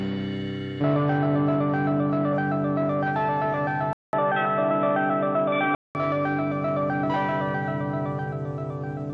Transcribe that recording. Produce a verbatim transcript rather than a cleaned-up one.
(no speech)